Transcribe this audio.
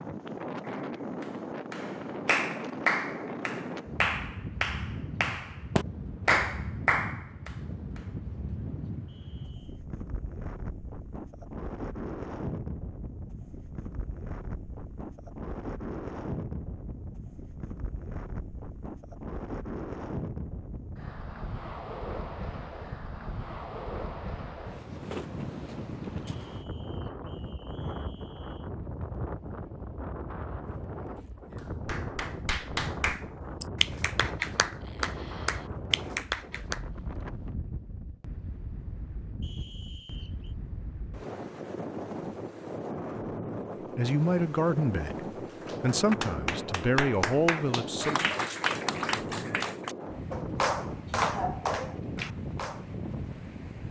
as you might a garden bed, and sometimes to bury a whole village safely.